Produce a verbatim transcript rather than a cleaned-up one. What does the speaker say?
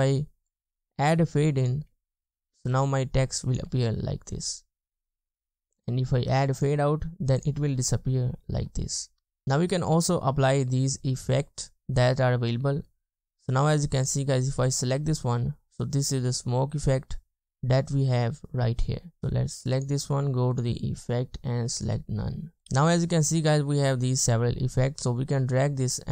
I add a fade in, so now my text will appear like this. And if I add a fade out, then it will disappear like this. Now we can also apply these effects that are available. So now as you can see guys, if I select this one, so this is the smoke effect that we have right here. So let's select this one, go to the effect and select none. Now as you can see guys, we have these several effects, so we can drag this